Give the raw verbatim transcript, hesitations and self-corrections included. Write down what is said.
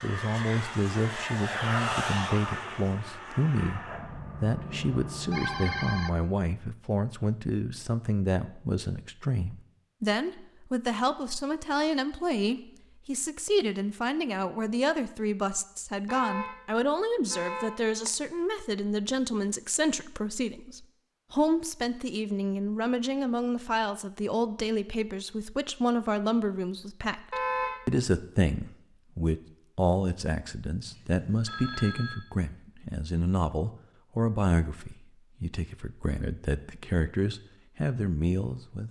It was almost as if she was trying to convey to Florence through me that she would seriously harm my wife if Florence went to something that was an extreme. Then, with the help of some Italian employee, he succeeded in finding out where the other three busts had gone. I would only observe that there is a certain method in the gentleman's eccentric proceedings. Holmes spent the evening in rummaging among the files of the old daily papers with which one of our lumber rooms was packed. It is a thing, with all its accidents, that must be taken for granted, as in a novel or a biography. You take it for granted that the characters have their meals with